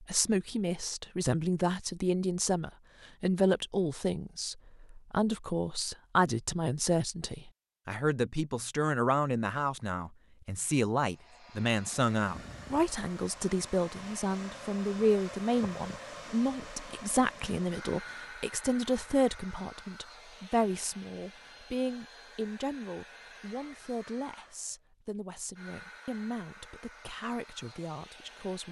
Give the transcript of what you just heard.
A smoky mist, resembling that of the Indian summer, enveloped all things, and, of course, added to my uncertainty. I heard the people stirring around in the house now, and see a light, the man sung out. Right angles to these buildings, and from the rear of the main one, not exactly in the middle, extended a third compartment, very small, being, in general, 1/3 less than the western wing. The amount, but the character of the art which caused